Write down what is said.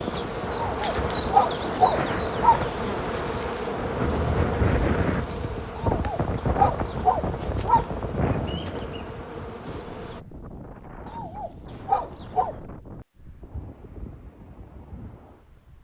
(no speech)